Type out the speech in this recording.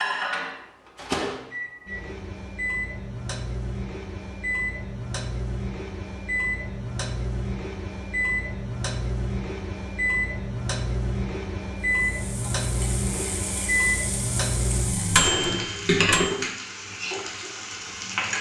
(no speech)